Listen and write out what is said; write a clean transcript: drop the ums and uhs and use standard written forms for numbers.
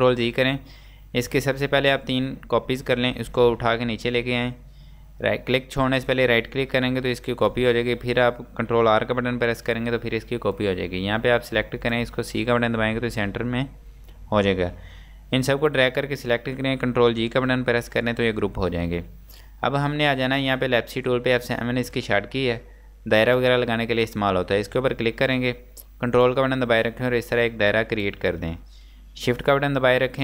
Ctrl+G करें। इसके सबसे पहले आप 3 कॉपीज़ कर लें, इसको उठा के नीचे लेके आएँ। राइट क्लिक छोड़ने से पहले राइट क्लिक करेंगे तो इसकी कॉपी हो जाएगी, फिर आप Ctrl+R का बटन प्रेस करेंगे तो फिर इसकी कॉपी हो जाएगी। यहाँ पे आप सिलेक्ट करें, इसको C का बटन दबाएंगे तो सेंटर में हो जाएगा। इन सबको ड्रैग करके सिलेक्ट करें, Ctrl+G का बटन प्रेस करें तो ये ग्रुप हो जाएंगे। अब हमने आ जाना है यहाँ पे लेप्सी टूल पे, F7 इसकी शॉर्ट की है, दायरा वगैरह लगाने के लिए इस्तेमाल होता है। इसके ऊपर क्लिक करेंगे, कंट्रोल का बटन दबाए रखें और इस तरह एक दायरा क्रिएट कर दें। शिफ्ट का बटन दबाए रखें